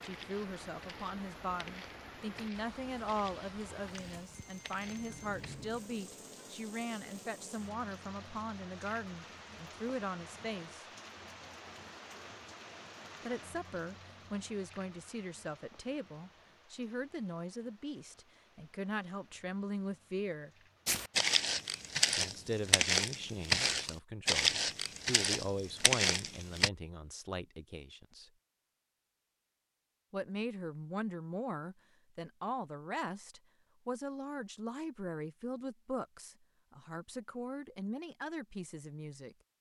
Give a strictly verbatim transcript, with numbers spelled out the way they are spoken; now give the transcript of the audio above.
She threw herself upon his body, thinking nothing at all of his ugliness, and finding his heart still beat, she ran and fetched some water from a pond in the garden, and threw it on his face. But at supper, when she was going to seat herself at table, she heard the noise of the beast, and could not help trembling with fear. Instead of having any shame or self-control, he will be always whining and lamenting on slight occasions. What made her wonder more than all the rest was a large library filled with books, a harpsichord, and many other pieces of music.